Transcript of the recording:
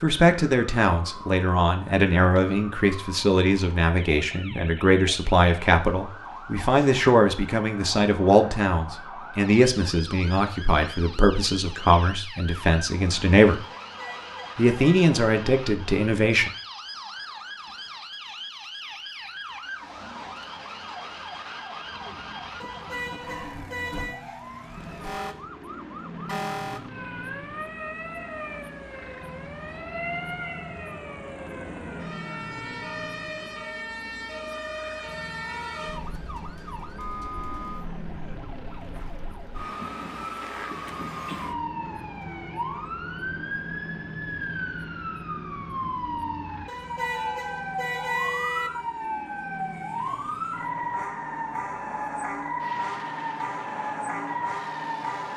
with respect to their towns later on, at an era of increased facilities of navigation and a greater supply of capital, we find the shores becoming the site of walled towns, and the isthmuses being occupied for the purposes of commerce and defense against a neighbor. The Athenians are addicted to innovation.